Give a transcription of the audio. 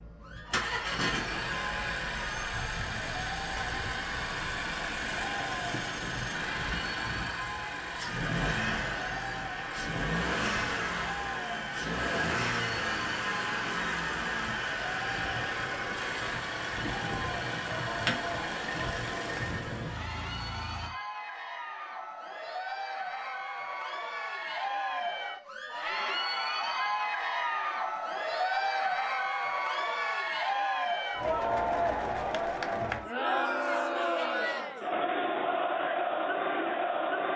(no speech)